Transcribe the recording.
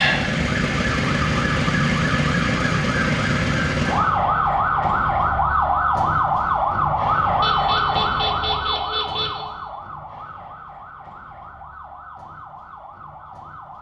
(no speech)